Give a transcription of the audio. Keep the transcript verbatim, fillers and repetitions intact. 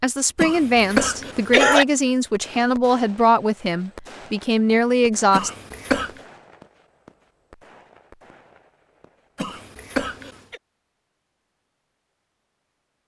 As the spring advanced, the great magazines which Hannibal had brought with him became nearly exhausted.